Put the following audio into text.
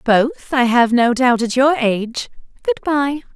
Both, I have no doubt, at your age. Goodbye.